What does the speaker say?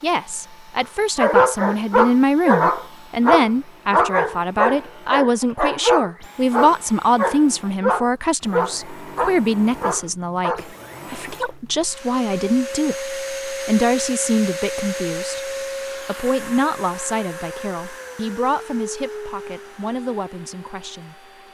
Yes. At first I thought someone had been in my room. And then, after I thought about it, I wasn't quite sure. We've bought some odd things from him for our customers. Queer bead necklaces and the like. I forget just why I didn't do it. And Darcy seemed a bit confused. A point not lost sight of by Carol. He brought from his hip pocket one of the weapons in question.